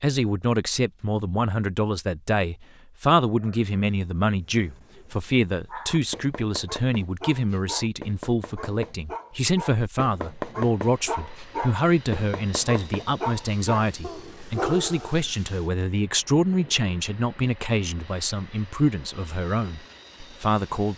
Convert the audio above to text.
As he would not accept more than $100 that day, Father wouldn't give him any of the money due, for fear the too scrupulous attorney would give him a receipt in full for collecting. She sent for her father, Lord Rochford, who hurried to her in a state of the utmost anxiety, and closely questioned her whether the extraordinary change had not been occasioned by some imprudence of her own. Father called